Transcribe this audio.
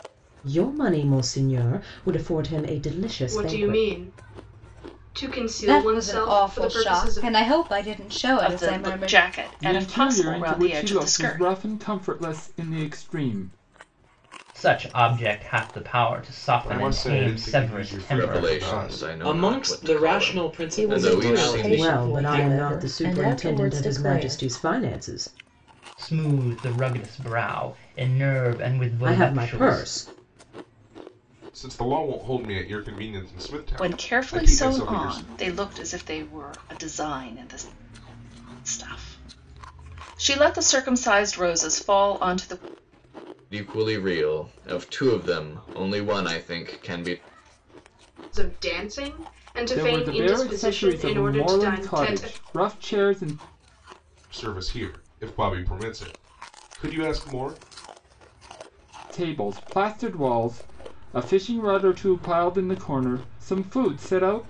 Your money, Monseigneur, would afford him a delicious banquet. What do you mean? To conceal oneself for the purposes of... And I hope I didn't show it, as I murmured. Jacket, and if possible, around the edge of the skirt. Rough and comfortless in the extreme. Such object hath the power to soften and tame Severus' temper. Amongst the rational principles of morality. Well, but I am not the superintendent of His Majesty's finances. Smooth the ruggedest brow, in nerve and with voluptuous. I have my purse. Since the law won't hold me at your convenience in Smithtown, when carefully sewn on, they looked as if they were a design in this stuff. She let the circumcised roses fall onto the... Equally real. Of two of them, only one, I think, can be... ...of dancing, and to feign indisposition in order to dine tent... rough chairs and... service here, if Bobby permits it. Could you ask more? Tables, plastered walls, a fishing rod or two piled in the corner, some food set out